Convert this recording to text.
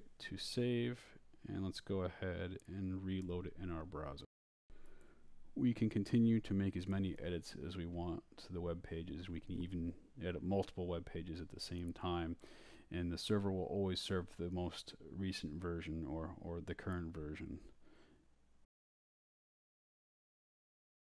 to save, and let's go ahead and reload it in our browser. We can continue to make as many edits as we want to the web pages. We can even edit multiple web pages at the same time, and the server will always serve the most recent version or the current version.